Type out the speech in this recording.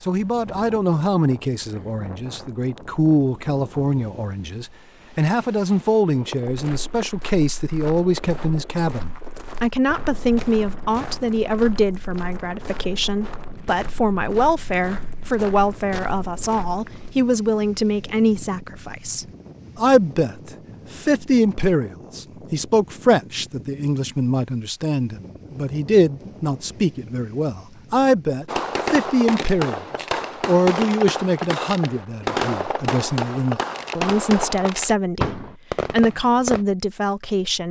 So he bought I don't know how many cases of oranges, the great cool California oranges, and half a dozen folding chairs in a special case that he always kept in his cabin. I cannot bethink me of aught that he ever did for my gratification, but for my welfare, for the welfare of us all, he was willing to make any sacrifice. I bet 50 imperials. He spoke French that the Englishman might understand him, but he did not speak it very well. I bet 50 imperials. Or do you wish to make it 100, added he, addressing the English instead of 70, and the cause of the defalcation